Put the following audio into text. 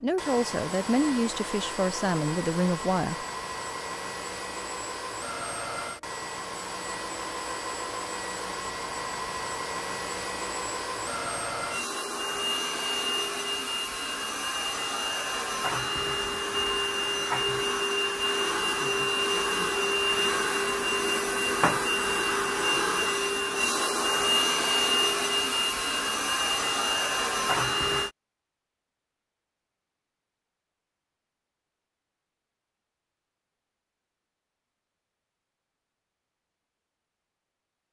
Note also that many used to fish for salmon with a ring of wire.